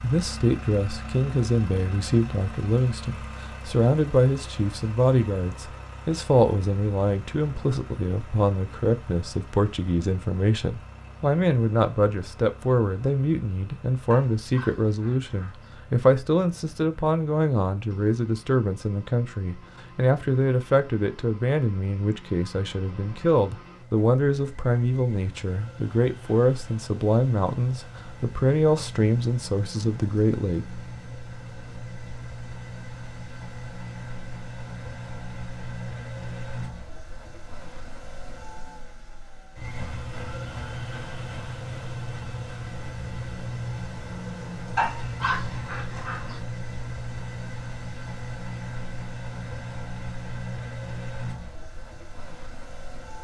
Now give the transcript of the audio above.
In this state dress, King Kazembe received Dr. Livingstone, surrounded by his chiefs and bodyguards. His fault was in relying too implicitly upon the correctness of Portuguese information. My men would not budge a step forward. They mutinied, and formed a secret resolution. If I still insisted upon going on, to raise a disturbance in the country, and after they had effected it, to abandon me, in which case I should have been killed. The wonders of primeval nature, the great forests and sublime mountains, the perennial streams and sources of the Great Lake,